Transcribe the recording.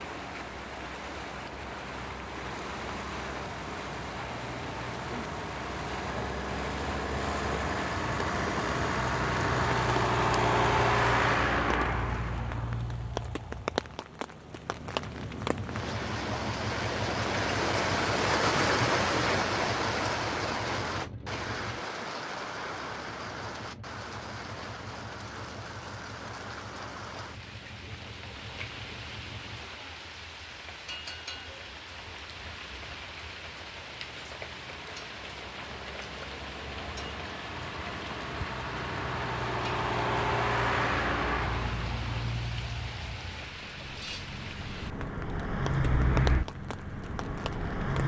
(no speech)